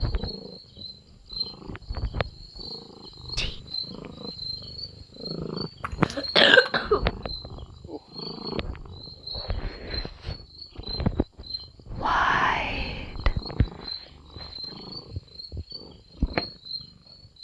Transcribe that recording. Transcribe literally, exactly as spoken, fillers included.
Wide.